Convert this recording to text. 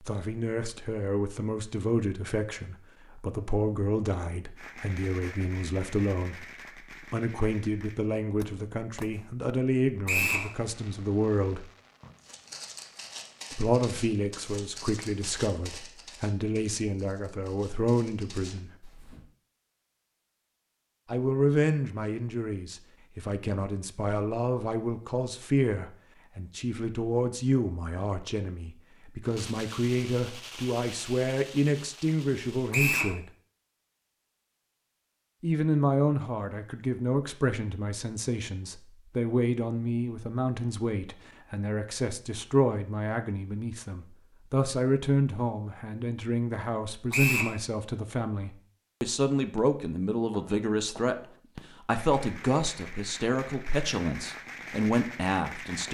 thought he nursed her with the most devoted affection, but the poor girl died, and the Arabian was left alone. Unacquainted with the language of the country, and utterly ignorant of the customs of the world. The plot of Felix was quickly discovered, and De Lacy and Agatha were thrown into prison. I will revenge my injuries. If I cannot inspire love, I will cause fear, and chiefly towards you, my arch-enemy, because my Creator do I swear inextinguishable hatred. Even in my own heart I could give no expression to my sensations. They weighed on me with a mountain's weight, and their excess destroyed my agony beneath them. Thus I returned home, and entering the house, presented myself to the family. I suddenly broke in the middle of a vigorous threat. I felt a gust of hysterical petulance, and went aft and